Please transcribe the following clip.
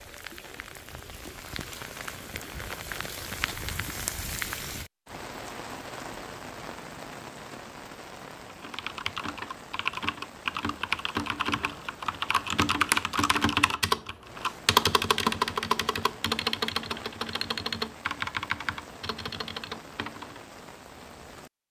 (no speech)